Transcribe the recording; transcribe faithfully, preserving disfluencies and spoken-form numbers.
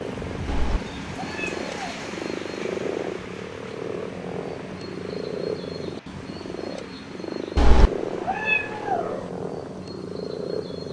(no speech)